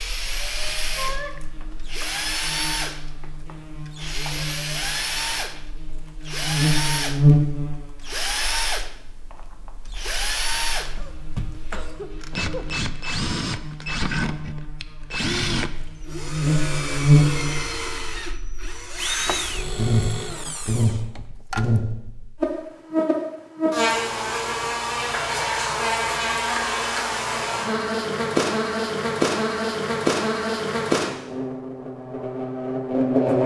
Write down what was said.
(no speech)